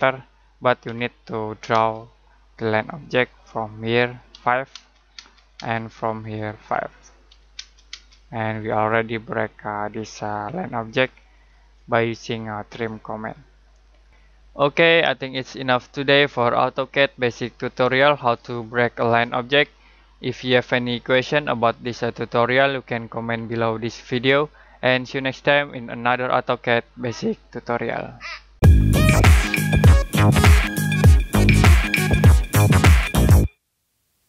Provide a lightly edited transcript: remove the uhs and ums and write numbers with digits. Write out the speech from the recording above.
vector, but you need to draw the line object from here 5 and from here 5, and we already break this line object by using a trim command. Okay, I think it's enough today for AutoCAD basic tutorial how to break a line object. If you have any question about this tutorial, you can comment below this video, and see you next time in another AutoCAD basic tutorial.